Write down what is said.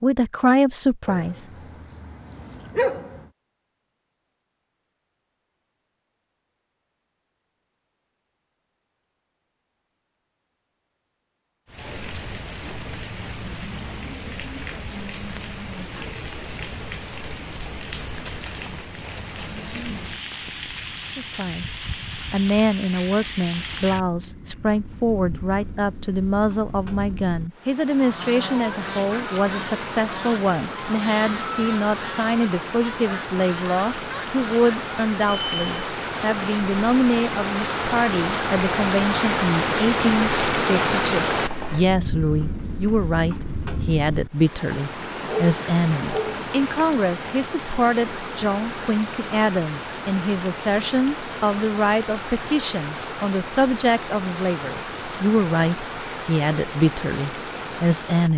with a cry of surprise. A man in a workman's blouse sprang forward right up to the muzzle of my gun. His administration as a whole was a successful one, and had he not signed the fugitive slave law, he would undoubtedly have been the nominee of his party at the convention in 1852. Yes, Louis, you were right, he added bitterly, as enemies. In Congress, he supported John Quincy Adams in his assertion of the right of petition on the subject of slavery. You were right, he added bitterly, as enemies.